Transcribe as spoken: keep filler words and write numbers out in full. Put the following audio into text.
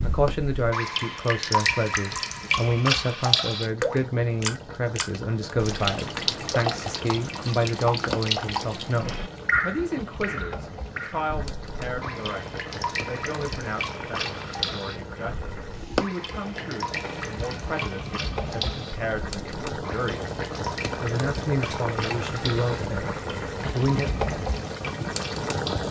I caution the drivers to keep close to their sledges, and we must have passed over a good many crevices undiscovered by us, thanks to Ski and by the dogs owing to the soft snow. Are these inquisitors? Trials, Eric, and the right. They can only pronounce that majority production. We would come true with more prejudice as compared to the jury. As an anatomy response, we should do well today. The wind